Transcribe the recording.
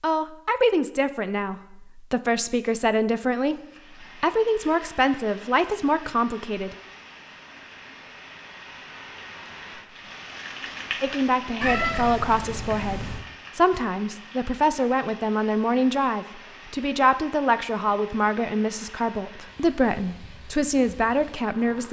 Oh, everything's different now, the first speaker said indifferently. Everything's more expensive. Life is more complicated. Taking back the hair that fell across his forehead. Sometimes, the professor went with them on their morning drive, to be dropped at the lecture hall with Margaret and Mrs. Carbolt. The Breton, twisting his battered cap nervously